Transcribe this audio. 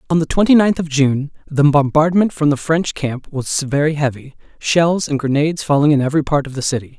On the 29th of June, the bombardment from the French camp was very heavy, shells and grenades falling in every part of the city.